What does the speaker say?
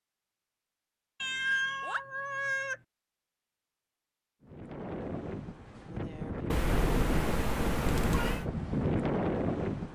(no speech)